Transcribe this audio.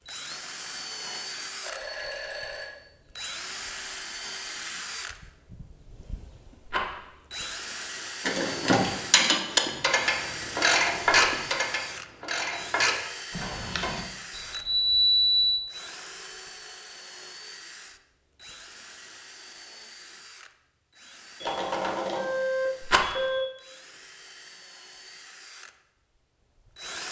(no speech)